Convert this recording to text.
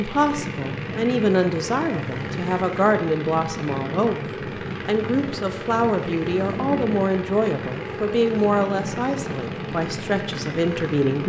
impossible and even undesirable to have a garden in blossom all over, and groups of flower beauty are all the more enjoyable for being more or less isolated by stretches of intervening